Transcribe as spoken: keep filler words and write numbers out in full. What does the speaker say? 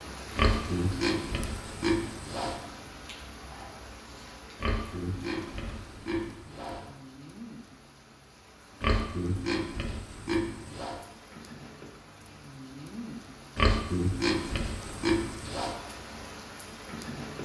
Mm-hmm.